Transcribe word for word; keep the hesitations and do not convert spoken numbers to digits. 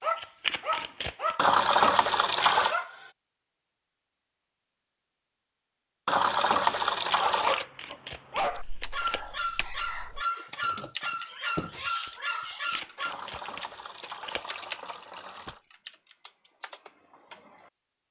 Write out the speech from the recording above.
(no speech)